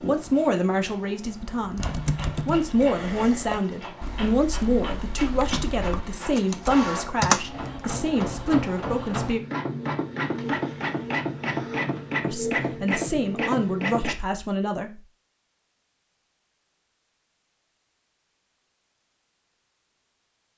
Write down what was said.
Once more the Marshal raised his baton. Once more the horn sounded, and once more the two rushed together with the same thunderous crash, the same splinter of broken spears, and the same onward rush past one another.